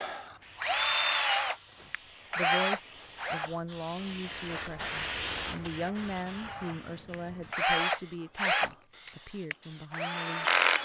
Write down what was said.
The voice of one long used to oppression, and the young man whom Ursula had supposed to be a Catholic appeared from behind the leaf.